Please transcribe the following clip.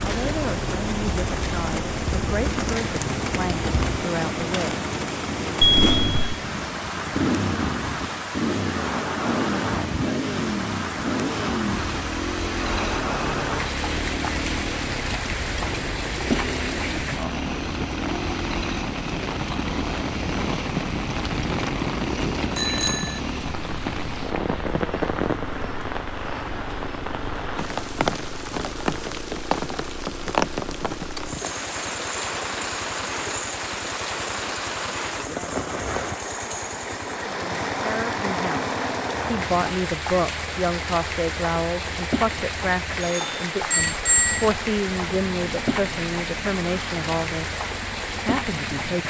Although there are so many different tribes, a great diversity of clans throughout the West. Terror can help. He bought me the book, young Crossjay growled, and plucked at Grass Blade's indictment, foreseeing dimly but certainly the termination of all this. It happened to be taken